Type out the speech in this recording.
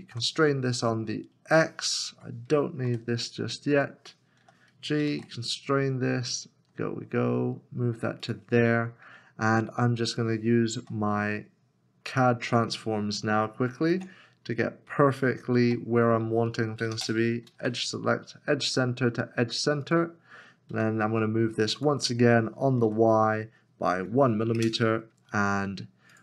constrain this on the X. I don't need this just yet. G, constrain this. Go we go. Move that to there. And I'm just going to use my CAD transforms now quickly to get perfectly where I'm wanting things to be. Edge select, edge center to edge center. Then I'm going to move this once again on the Y by 1 millimeter, and